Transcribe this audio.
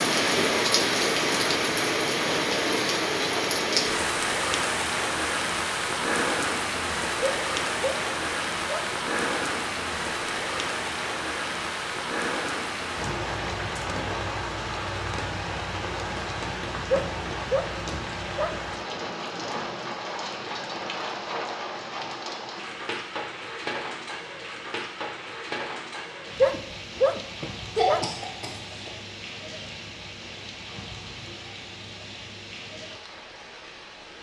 (no speech)